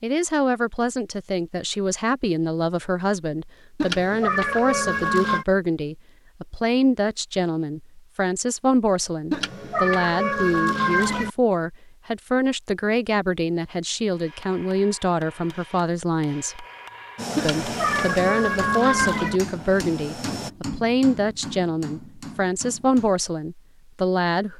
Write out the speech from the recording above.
It is, however, pleasant to think that she was happy in the love of her husband, the Baron of the Forests of the Duke of Burgundy, a plain Dutch gentleman, Francis von Borselen, the lad who, years before, had furnished the grey gabardine that had shielded Count William's daughter from her father's lions. The Baron of the Forests of the Duke of Burgundy, a plain Dutch gentleman, Francis von Borselen, the lad